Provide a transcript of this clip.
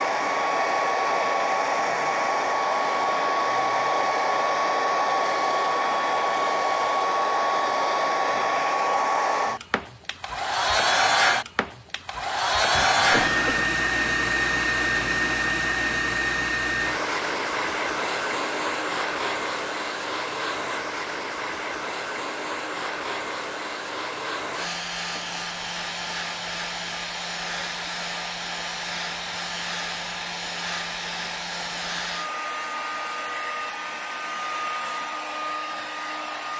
(no speech)